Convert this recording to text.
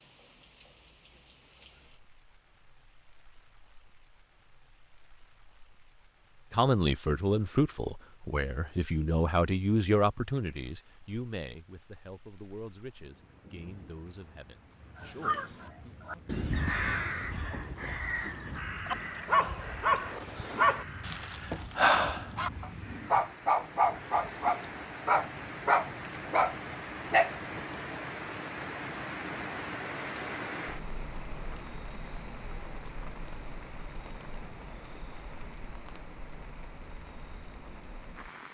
Commonly fertile and fruitful, where, if you know how to use your opportunities, you may, with the help of the world's riches, gain those of heaven. Sure,